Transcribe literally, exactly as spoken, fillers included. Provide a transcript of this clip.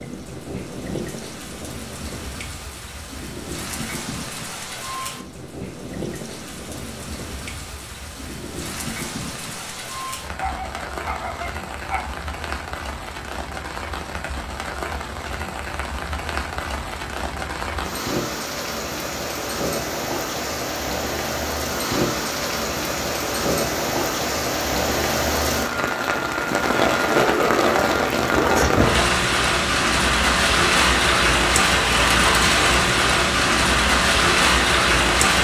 (no speech)